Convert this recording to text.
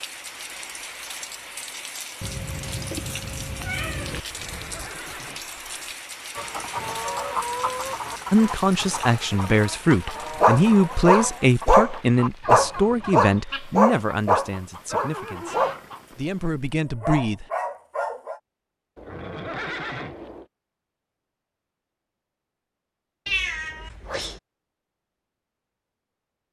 Unconscious action bears fruit, and he who plays a part in an historic event never understands its significance. The Emperor began to breathe.